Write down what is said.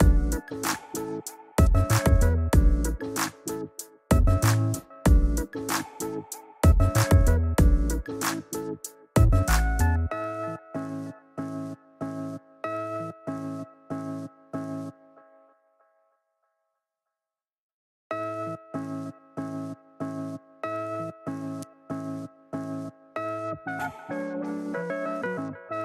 (no speech)